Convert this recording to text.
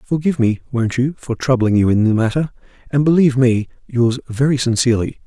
Forgive me, won't you, for troubling you in the matter, and believe me, yours very sincerely,